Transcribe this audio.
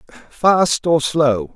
Fast or slow?